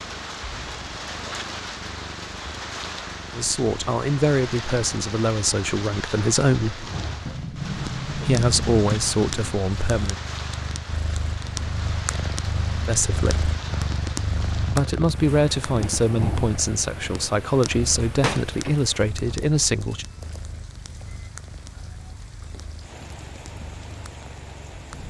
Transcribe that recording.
The Swart are invariably persons of a lower social rank than his own. He has always sought to form permanent excessively. But it must be rare to find so many points in sexual psychology so definitely illustrated in a single